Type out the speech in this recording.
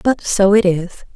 But so it is.